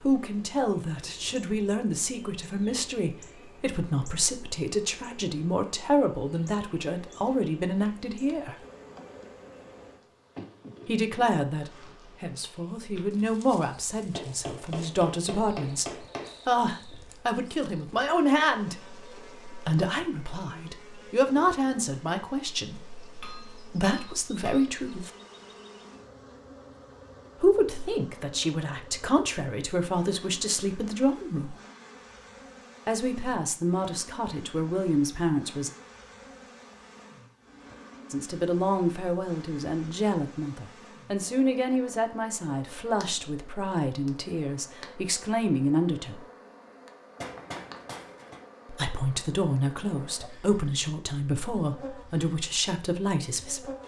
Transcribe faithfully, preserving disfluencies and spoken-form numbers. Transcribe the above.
Who can tell that, should we learn the secret of her mystery, it would not precipitate a tragedy more terrible than that which had already been enacted here? He declared that henceforth he would no more absent himself from his daughter's apartments. Ah, I would kill him with my own hand! And I replied, you have not answered my question. That was the very truth. Who would think that she would act contrary to her father's wish to sleep in the drawing room? As we passed the modest cottage where William's parents resided, to bid a long farewell to his angelic mother, and soon again he was at my side, flushed with pride and tears, exclaiming in undertone. I point to the door, now closed, open a short time before, under which a shaft of light is visible.